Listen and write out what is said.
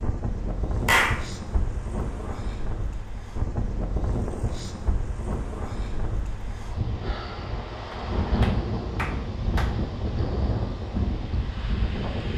(no speech)